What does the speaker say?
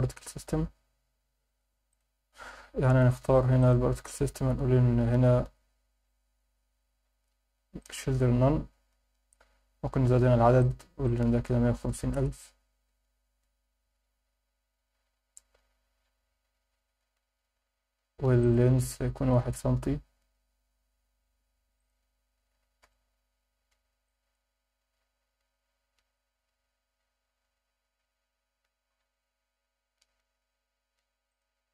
البارتيكل سيستم. يعني نختار هنا البارتيكل سيستم، نقول ان هنا children none. ممكن نزود هنا العدد، نقول ان ده كده 150,000. واللينس يكون 1 سنتي.